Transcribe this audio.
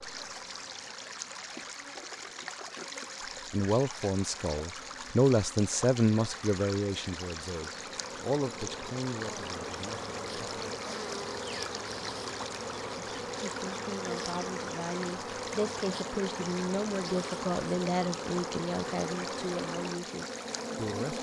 In well-formed skull, no less than 7 muscular variations were observed, all of which plainly represented problems of value. This case appears to be no more difficult than that of anything else having to and no uses.